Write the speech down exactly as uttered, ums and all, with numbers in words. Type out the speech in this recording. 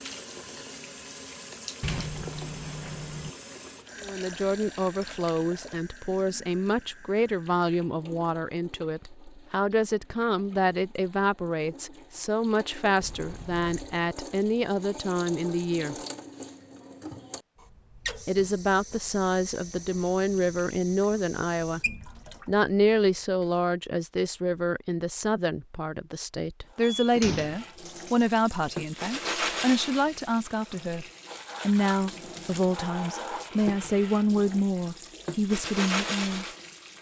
When the Jordan overflows and pours a much greater volume of water into it, how does it come that it evaporates so much faster than at any other time in the year? It is about the size of the Des Moines River in northern Iowa, not nearly so large as this river in the southern part of the state. There's a lady there, one of our party in fact, and I should like to ask after her. And now, of all times, may I say one word more? He whispered in her ear.